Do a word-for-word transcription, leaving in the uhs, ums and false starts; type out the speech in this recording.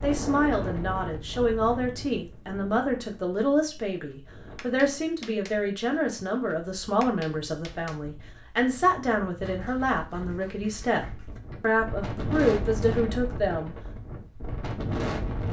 They smiled and nodded, showing all their teeth, and the mother took the littlest baby, for there seemed to be a very generous number of the smaller members of the family, and sat down with it in her lap on the rickety step. The scrap of proof as to who took them.